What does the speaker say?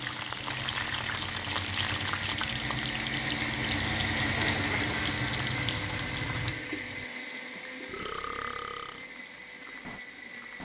(no speech)